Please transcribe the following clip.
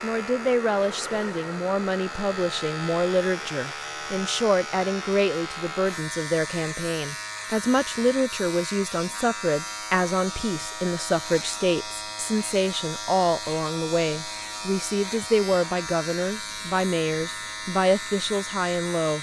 Nor did they relish spending more money publishing more literature, in short, adding greatly to the burdens of their campaign. As much literature was used on suffrage as on peace in the suffrage states, sensation all along the way, received as they were by governors, by mayors, by officials high and low,